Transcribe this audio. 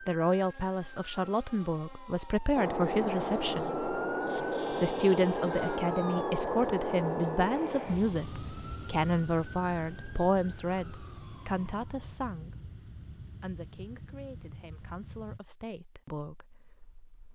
The royal palace of Charlottenburg was prepared for his reception. The students of the academy escorted him with bands of music. Cannon were fired, poems read, cantatas sung, and the king created him Chancellor of State.